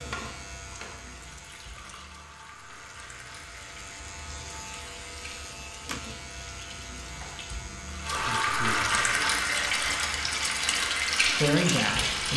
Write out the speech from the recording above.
Very bad.